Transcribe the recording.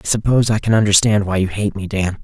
Suppose I can understand why you hate me, Dan.